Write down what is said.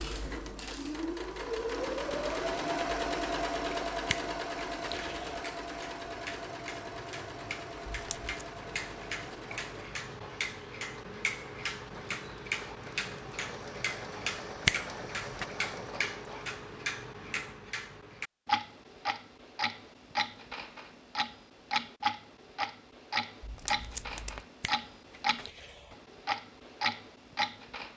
(no speech)